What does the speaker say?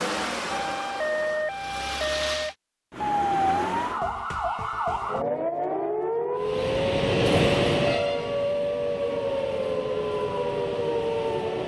(no speech)